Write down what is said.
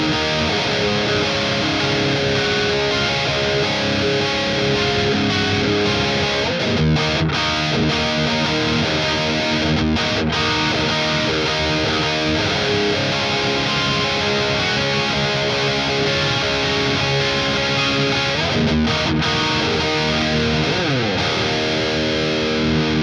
(no speech)